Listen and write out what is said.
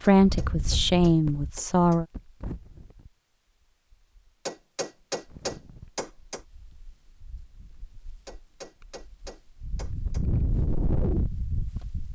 frantic with shame, with sorrow.